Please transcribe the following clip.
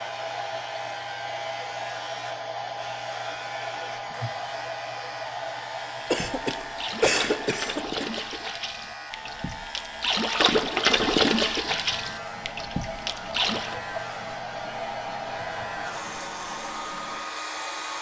(no speech)